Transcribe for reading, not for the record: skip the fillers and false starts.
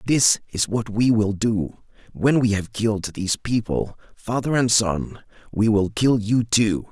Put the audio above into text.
This is what we will do. When we have killed these people, father and son, we will kill you too.